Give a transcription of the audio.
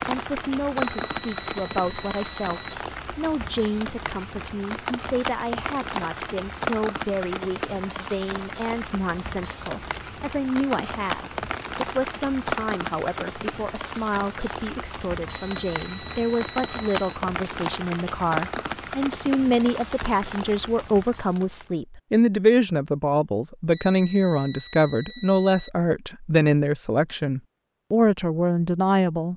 and with no one to speak to about what I felt. No Jane to comfort me and say that I had not been so very weak and vain and nonsensical as I knew I had. It was some time, however, before a smile could be extorted from Jane. There was but little conversation in the car, and soon many of the passengers were overcome with sleep. In the division of the baubles, the cunning Huron discovered no less art than in their selection. Orator were undeniable,